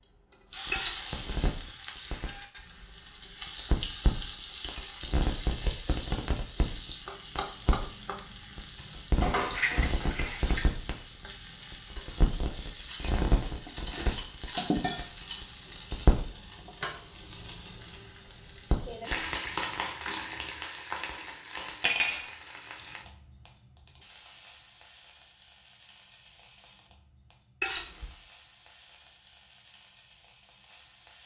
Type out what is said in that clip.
(no speech)